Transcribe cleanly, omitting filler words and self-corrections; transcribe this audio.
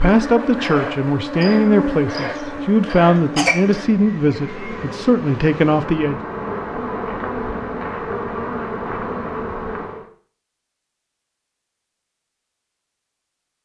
Passed up the church and were standing in their places, Jude found that the antecedent visit had certainly taken off the edge.